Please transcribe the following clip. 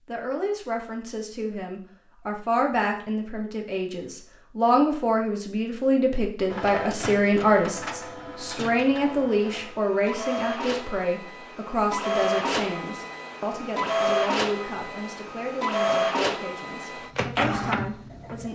The earliest references to him are far back in the primitive ages, long before he was beautifully depicted by Assyrian artists, straining at the leash or racing after his prey across the desert sands, altogether as a Revelou cup, and was declared the winner on 4 occasions. The first time was in